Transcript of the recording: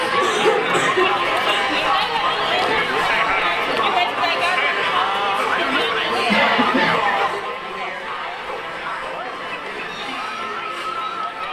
(no speech)